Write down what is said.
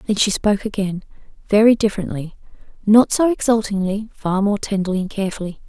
Then she spoke again, very differently, not so exultingly, far more tenderly and carefully.